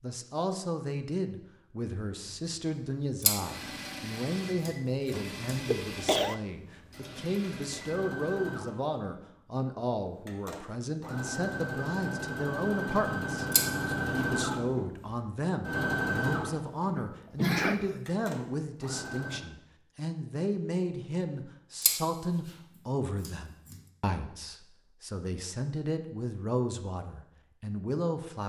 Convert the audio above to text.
Thus also they did with her sister Dunyazad. And when they had made an end of the display, the king bestowed robes of honor on all who were present and sent the brides to their own apartments. He bestowed on them robes of honor and treated them with distinction, and they made him sultan over them. So they scented it with rose water and willow flowers.